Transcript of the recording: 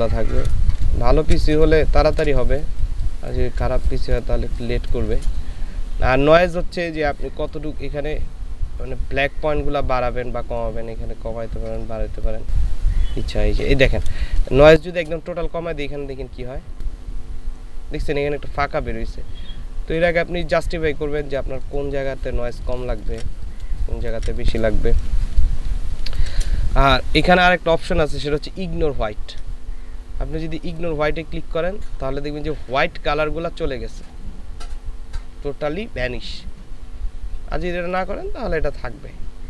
থাকবে। ভালো পিসি হলে তাড়াতাড়ি হবে, আর যদি খারাপ পিসি হয় তাহলে একটু লেট করবে। আর নয়েজ হচ্ছে যে আপনি কতটুকু এখানে মানে ব্ল্যাক পয়েন্টগুলো বাড়াবেন বা কমাবেন, এখানে কমাইতে পারেন বাড়াইতে পারেন ইচ্ছা হয়েছে। এই দেখেন নয়েজ যদি একদম টোটাল কমাই দিই এখানে দেখেন কি হয়, দেখছেন এখানে একটা ফাঁকা বেরোইছে। তো এর আগে আপনি জাস্টিফাই করবেন যে আপনার কোন জায়গাতে নয়েজ কম লাগবে, কোন জায়গাতে বেশি লাগবে। আর এখানে আরেকটা অপশন আছে, সেটা হচ্ছে ইগনোর হোয়াইট। আপনি যদি ইগনোর হোয়াইটে ক্লিক করেন তাহলে দেখবেন যে হোয়াইট কালারগুলো চলে গেছে, টোটালি ভ্যানিশ। আর যদি এটা না করেন তাহলে এটা থাকবে।